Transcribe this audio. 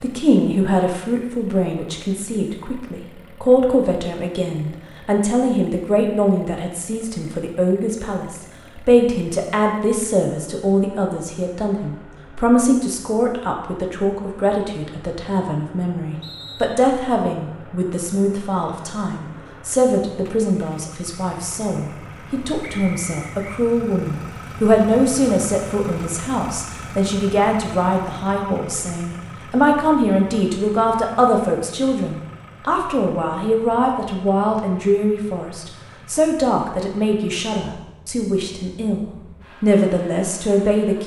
The king, who had a fruitful brain which conceived quickly, called Corvetto again, and telling him the great longing that had seized him for the ogre's palace, begged him to add this service to all the others he had done him, promising to score it up with the talk of gratitude at the Tavern of Memory. But death having, with the smooth file of time, severed the prison bars of his wife's soul, he took to himself a cruel woman, who had no sooner set foot in his house than she began to ride the high horse, saying, "Am I come here indeed to look after other folks' children?" After a while he arrived at a wild and dreary forest, so dark that it made you shudder, who wished him ill. Nevertheless, to obey the